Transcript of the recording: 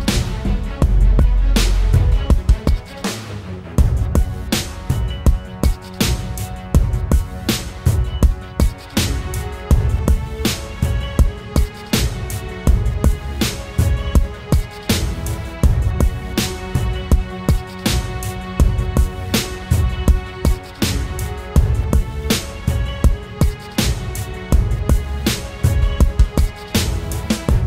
(no speech)